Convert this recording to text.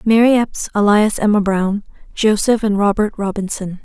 Mary Epps, Elias Emma Brown, Joseph and Robert Robinson.